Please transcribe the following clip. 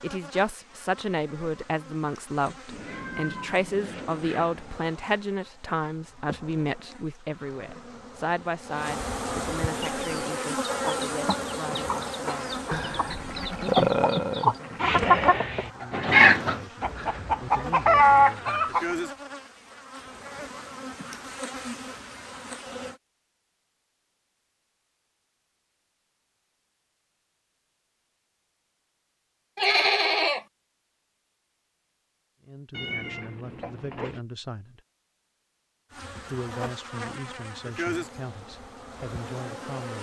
It is just such a neighbourhood as the monks loved, and traces of the old Plantagenet times are to be met with everywhere, side by side with the manufacturing interest of the into the action and left the victory undecided. Who advanced from the eastern section of the counties, having joined the commonwealth